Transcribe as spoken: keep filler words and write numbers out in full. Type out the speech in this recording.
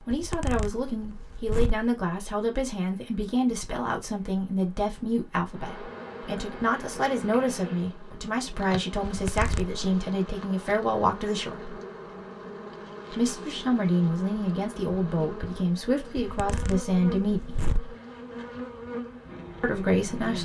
When he saw that I was looking, he laid down the glass, held up his hand, and began to spell out something in the deaf-mute alphabet. And took not the slightest notice of me, but to my surprise she told Missus Saxby that she intended taking a farewell walk to the shore. Mister Shelmardine was leaning against the old boat, but he came swiftly across the sand to meet me. Of Grace and Ashley